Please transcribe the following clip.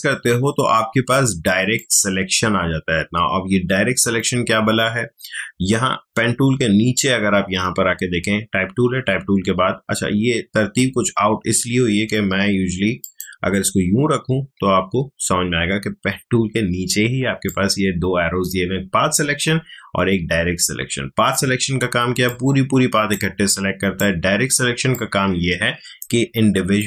करते हो तो आपके पास डायरेक्ट सिलेक्शन आ जाता है। ना अब ये डायरेक्ट सिलेक्शन क्या बोला है, यहाँ पेन टूल के नीचे अगर आप यहाँ पर आके देखें टाइप टूल है, टाइप टूल के बाद अच्छा ये तरतीब कुछ आउट इसलिए हुई है कि मैं यूजली अगर इसको यूं रखूं तो आपको समझ में आएगा कि पेन टूल के नीचे ही आपके पास ये दो एरोज दिए हुए, पाथ सिलेक्शन और एक डायरेक्ट सिलेक्शन। पाथ सिलेक्शन का काम क्या है, पूरी पाथ इकट्ठे सेलेक्ट करता है। डायरेक्ट सिलेक्शन का काम ये है कि इंडिविजुअल